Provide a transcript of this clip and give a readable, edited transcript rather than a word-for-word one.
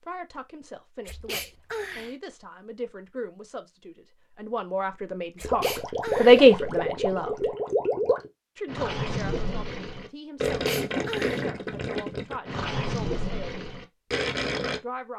Friar Tuck himself finished the wedding. Only this time a different groom was substituted, and one more after the maiden's heart, for they gave her the man she loved. Richard told the sheriff of Nottingham that he himself had no longer tried to always failed. Drive